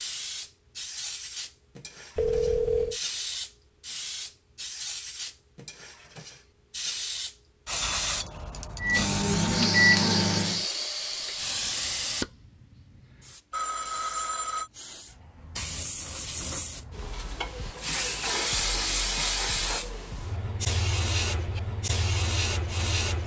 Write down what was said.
(no speech)